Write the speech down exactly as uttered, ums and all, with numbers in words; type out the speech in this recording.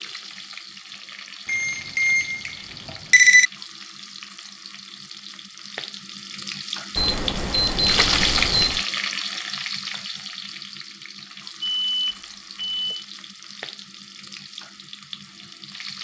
(no speech)